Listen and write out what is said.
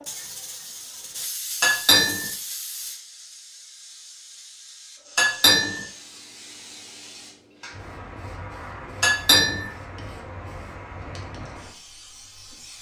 (no speech)